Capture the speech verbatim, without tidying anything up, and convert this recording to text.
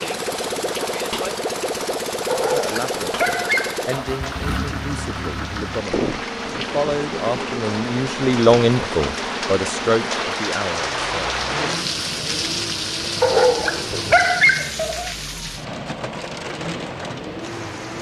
ending inconclusively in the dominant, followed after an unusually long interval by the stroke of the hour.